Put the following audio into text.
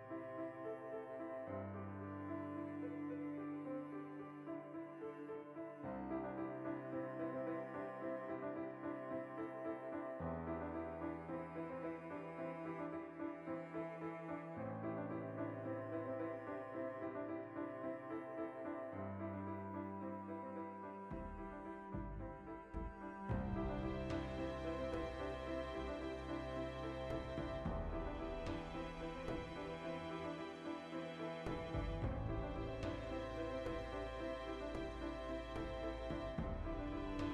(no speech)